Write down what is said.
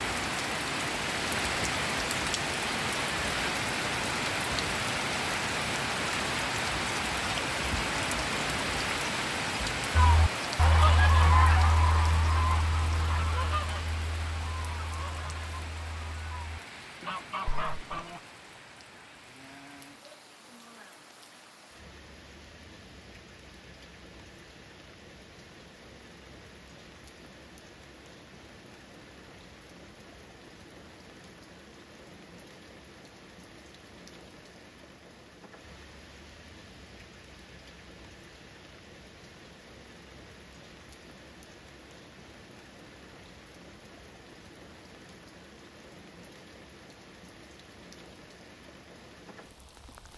(no speech)